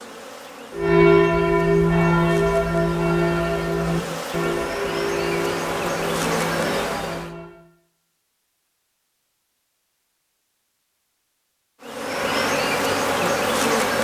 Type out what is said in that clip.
(no speech)